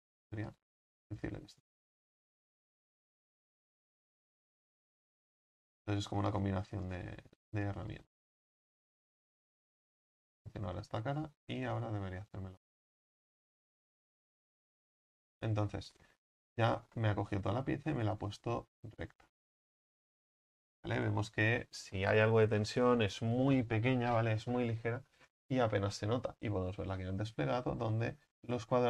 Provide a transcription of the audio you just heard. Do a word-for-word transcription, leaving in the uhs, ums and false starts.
vediamo che fila è questa. Entonces es como una combinación de, de herramientas. Ahora esta cara y ahora debería hacérmelo. Entonces, ya me ha cogido toda la pieza y me la ha puesto recta. ¿Vale? Vemos que si hay algo de tensión es muy pequeña, ¿vale? Es muy ligera y apenas se nota. Y podemos verla aquí en el desplegado donde los cuadrados